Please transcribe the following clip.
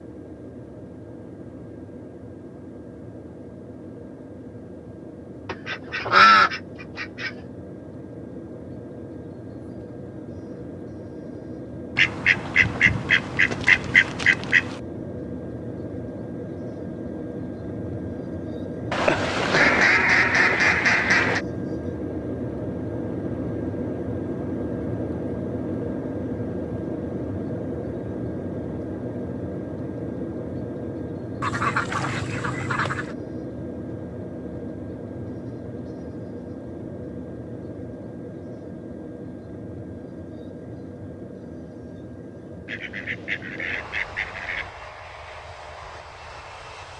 (no speech)